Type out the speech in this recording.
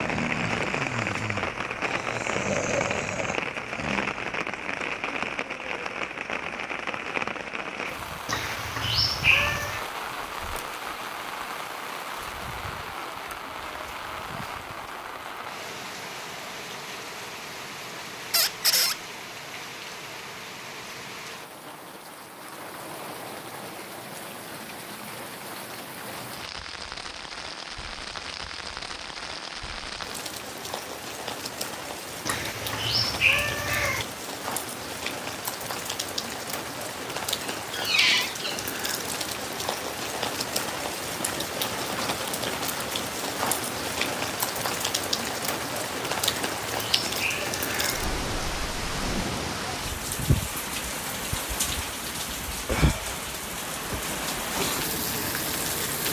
(no speech)